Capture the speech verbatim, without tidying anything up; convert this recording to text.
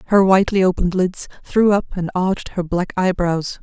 Her widely opened lids threw up and arched her black eyebrows.